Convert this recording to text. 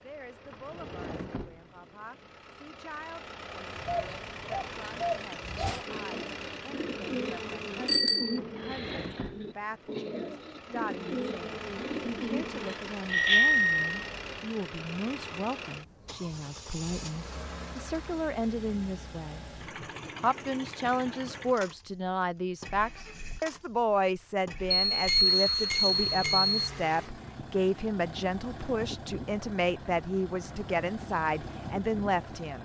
There's the boulevard, Grandpapa. See, child? Bath chairs dotting the sand. If you care to look around the drawing room, you will be most welcome, she announced politely. The circular ended in this way. Hopkins challenges Forbes to deny these facts. There's the boy, said Ben as he lifted Toby up on the step, gave him a gentle push to intimate that he was to get inside, and then left him.